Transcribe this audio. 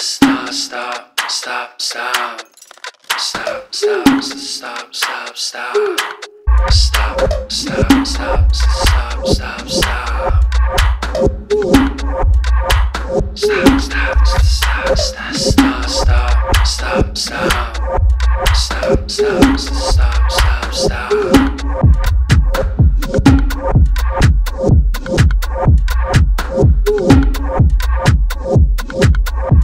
Stop, stop, stop, stop. Stop, stop, stop, stop, stop. Stop, stop, stop, stop, stop, stop. Stop, stop, stop, stop, stop, stop, stop, stop. Stop, stop, stop, stop, stop.